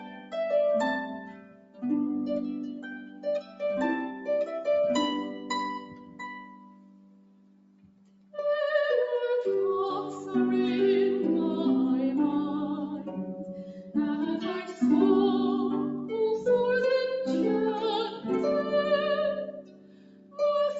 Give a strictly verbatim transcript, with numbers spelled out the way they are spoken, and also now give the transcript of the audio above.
(no speech)